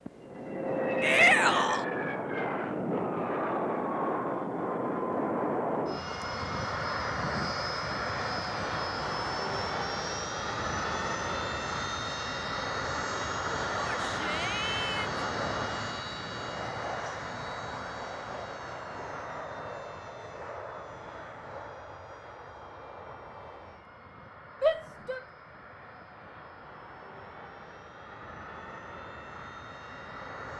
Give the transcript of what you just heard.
(no speech)